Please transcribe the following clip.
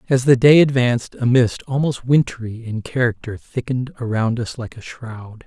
As the day advanced, a mist, almost wintry in character, thickened around us like a shroud.